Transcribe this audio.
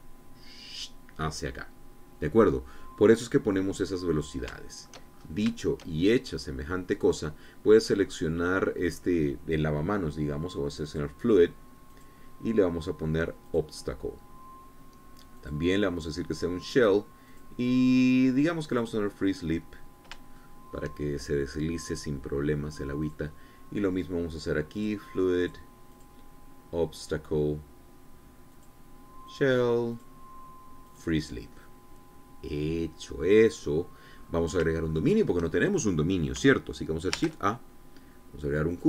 hacia acá. ¿De acuerdo? Por eso es que ponemos esas velocidades. Dicho y hecha semejante cosa, voy a seleccionar el lavamanos, digamos, o voy a seleccionar Fluid y le vamos a poner Obstacle. También le vamos a decir que sea un Shell y digamos que le vamos a poner Free Slip para que se deslice sin problemas el agüita. Y lo mismo vamos a hacer aquí, Fluid, Obstacle, Shell, Free Slip. Hecho eso, vamos a agregar un dominio porque no tenemos un dominio, ¿cierto? Así que vamos a hacer Shift A, vamos a agregar un